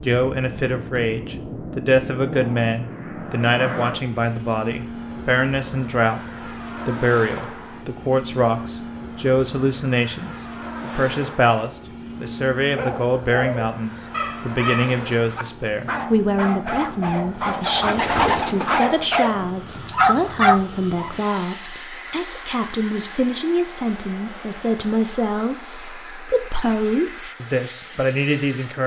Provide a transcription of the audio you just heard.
Joe in a fit of rage. The death of a good man. The night of watching by the body. Barrenness and drought. The burial. The quartz rocks. Joe's hallucinations. The precious ballast. The survey of the gold-bearing mountains. The beginning of Joe's despair. We were in the presence of a ship whose severed shrouds still hung from their clasps. As the captain was finishing his sentence, I said to myself, "The Pole?" This, but I needed these encouragements.